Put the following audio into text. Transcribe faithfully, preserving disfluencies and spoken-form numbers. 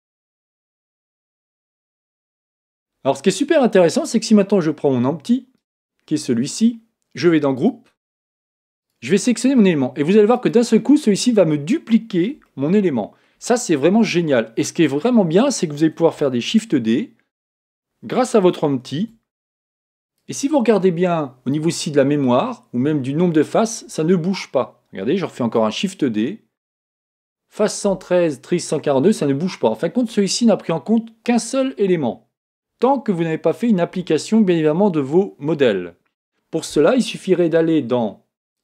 Alors ce qui est super intéressant, c'est que si maintenant je prends mon empty, qui est celui-ci, je vais dans groupe, je vais sélectionner mon élément. Et vous allez voir que d'un seul coup, celui-ci va me dupliquer mon élément. Ça, c'est vraiment génial. Et ce qui est vraiment bien, c'est que vous allez pouvoir faire des Shift D grâce à votre empty. Et si vous regardez bien au niveau ici de la mémoire, ou même du nombre de faces, ça ne bouge pas. Regardez, je refais encore un Shift D. Face cent treize, trice cent quarante-deux, ça ne bouge pas. En fin de compte, celui-ci n'a pris en compte qu'un seul élément. Tant que vous n'avez pas fait une application, bien évidemment, de vos modèles. Pour cela, il suffirait d'aller dans